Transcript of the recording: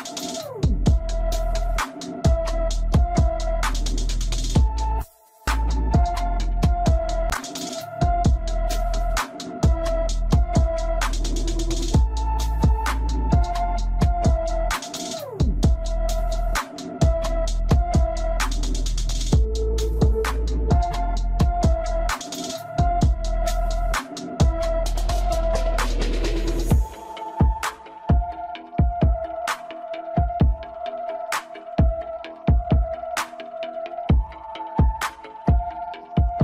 (no speech)